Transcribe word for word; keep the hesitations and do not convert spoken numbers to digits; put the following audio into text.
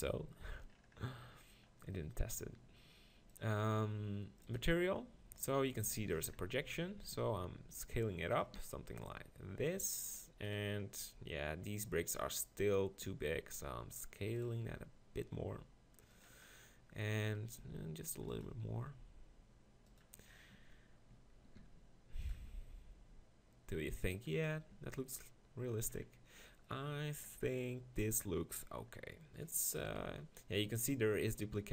So I didn't test it. Um, material. So you can see there's a projection. So I'm scaling it up, something like this. And yeah, these bricks are still too big, so I'm scaling that a bit more. And uh, just a little bit more. Do you think, yeah, that looks realistic? I think this looks okay. It's uh, yeah, you can see there is duplication.